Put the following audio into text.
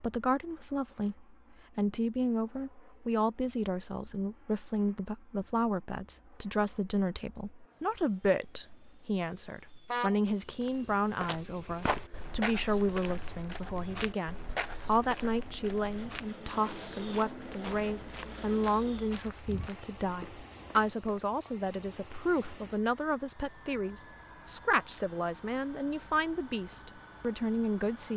But the garden was lovely, and tea being over, we all busied ourselves in riffling the flower beds to dress the dinner table. "Not a bit," he answered, running his keen brown eyes over us to be sure we were listening before he began. All that night she lay and tossed and wept and raved and longed in her fever to die. I suppose also that it is a proof of another of his pet theories. Scratch civilized man, and you find the beast returning in good season.